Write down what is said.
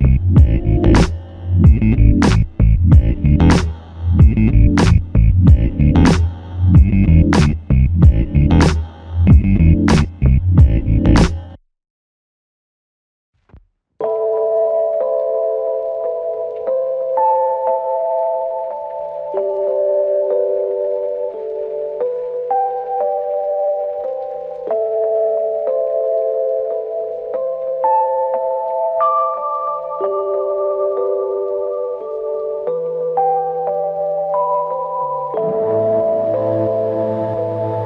(no speech)